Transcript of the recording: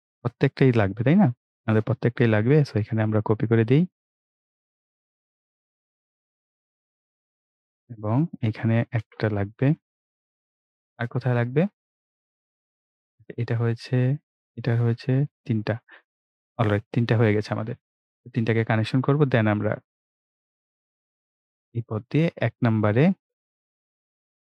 প্রত্যেকটাই লাগবে, তাই না? আমাদের প্রত্যেকটাই লাগবে। সো এখানে আমরা কপি করে দেই। এবং এখানে একটা লাগবে। আর কোথায় লাগবে? এটা হয়েছে ৩ টা। অলরাইট ৩ টা হয়ে গেছে আমাদের। ৩ টাকে কানেকশন করব। দেন আমরা এই পথ দিয়ে ১ নাম্বারে